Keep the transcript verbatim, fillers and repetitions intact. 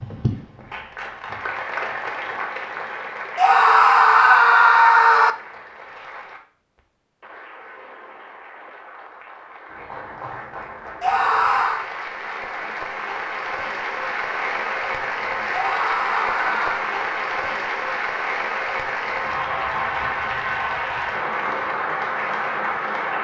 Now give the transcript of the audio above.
(no speech)